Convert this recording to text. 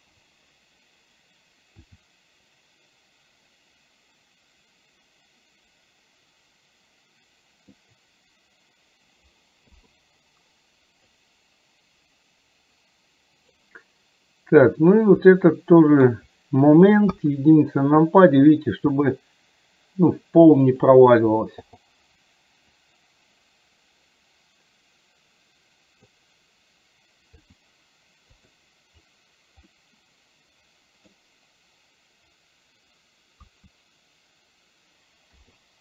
Так, ну и вот этот тоже момент, единица на нампаде, видите, чтобы в пол не проваливалось.